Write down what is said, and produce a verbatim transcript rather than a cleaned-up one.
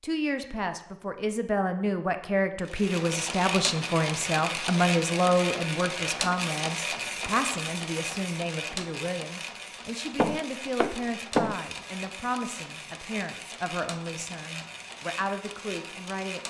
Two years passed before Isabella knew what character Peter was establishing for himself among his low and worthless comrades, passing under the assumed name of Peter Williams, and she began to feel a parent's pride in the promising appearance of her only son. We're out of the kloof and riding at